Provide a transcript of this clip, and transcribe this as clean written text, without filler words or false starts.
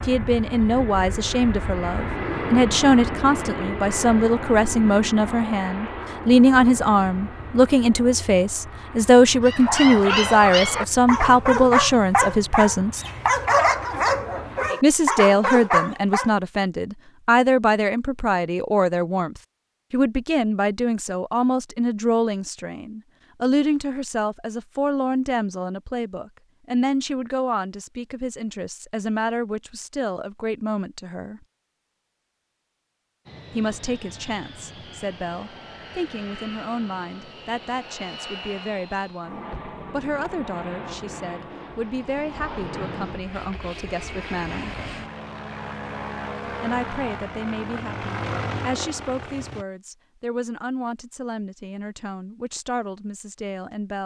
He had been in no wise ashamed of her love, and had shown it constantly by some little caressing motion of her hand, leaning on his arm, looking into his face, as though she were continually desirous of some palpable assurance of his presence. Mrs. Dale heard them, and was not offended, either by their impropriety or their warmth. He would begin by doing so almost in a drolling strain, alluding to herself as a forlorn damsel in a play-book, and then she would go on to speak of his interests as a matter which was still of great moment to her. "He must take his chance," said Belle, thinking within her own mind that that chance would be a very bad one. But her other daughter, she said, would be very happy to accompany her uncle to Guestwick Manor. "And I pray that they may be happy." As she spoke these words, there was an unwonted solemnity in her tone which startled Mrs. Dale and Belle.